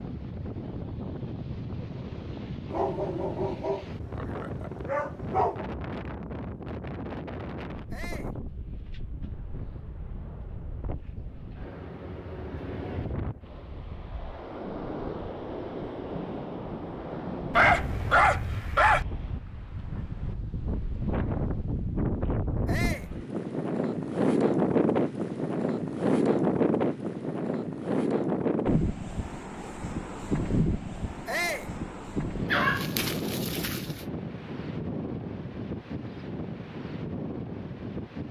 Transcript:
(no speech)